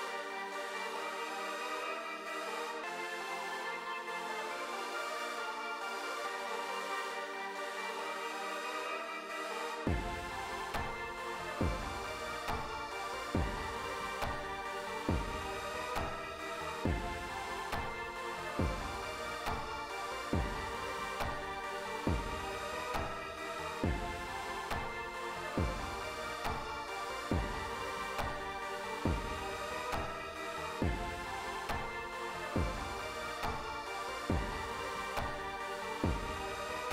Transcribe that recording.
(no speech)